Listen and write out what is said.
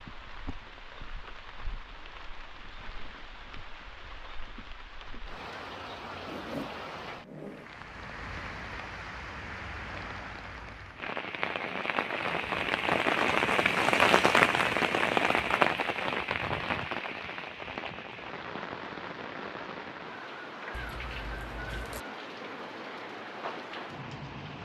(no speech)